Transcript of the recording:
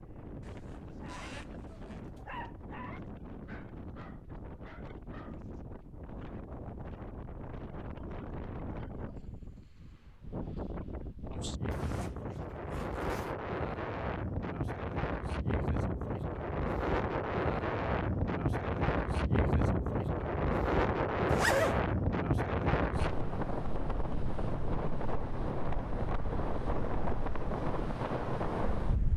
(no speech)